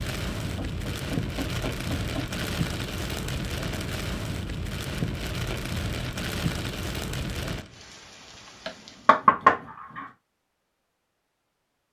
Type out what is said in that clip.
(no speech)